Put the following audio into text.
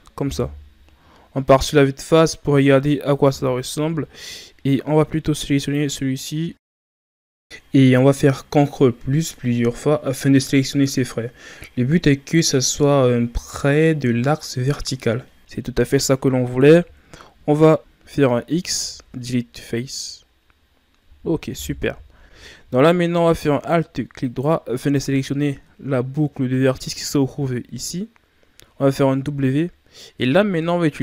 comme ça. On part sur la vue de face pour regarder à quoi ça ressemble. Et on va plutôt sélectionner celui-ci. Et on va faire CTRL+ plusieurs fois afin de sélectionner ses traits. Le but est que ça soit près de l'axe vertical. C'est tout à fait ça que l'on voulait. On va faire un X, delete face. Ok, super. Donc là maintenant on va faire un Alt, clic droit afin de sélectionner la boucle de vertice qui se retrouve ici. On va faire un W. Et là maintenant on va utiliser